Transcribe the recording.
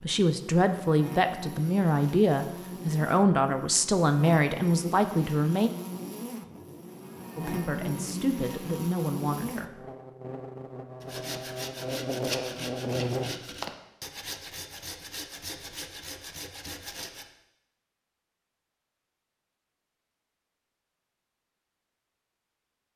but she was dreadfully vexed at the mere idea, as her own daughter was still unmarried and was likely to remain tempered and stupid that no one wanted her.